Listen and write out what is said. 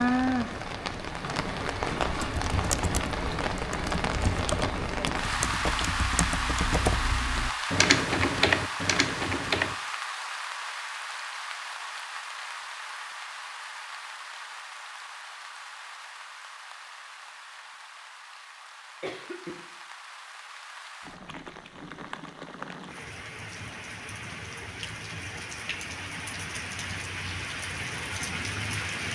(no speech)